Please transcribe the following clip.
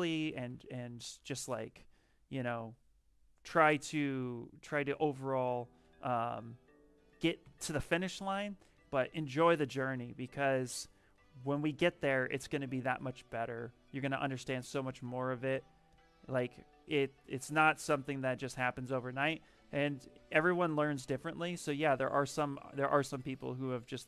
and just like, you know, try to overall get to the finish line, but enjoy the journey, because when we get there, it's going to be that much better. You're going to understand so much more of it. Like it's not something that just happens overnight, and everyone learns differently. So yeah, there are some people who have just